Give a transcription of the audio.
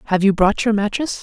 Have you brought your mattress?